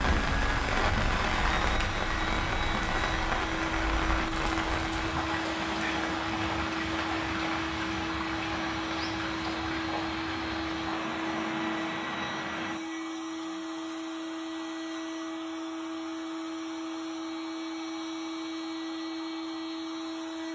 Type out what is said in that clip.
(no speech)